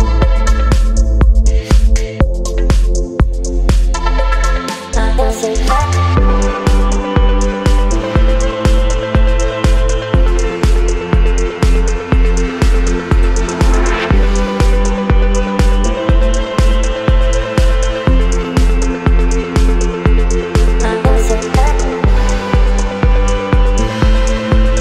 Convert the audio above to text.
(no speech)